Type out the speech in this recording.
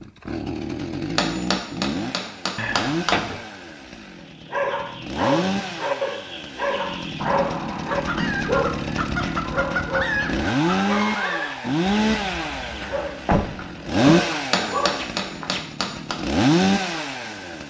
(no speech)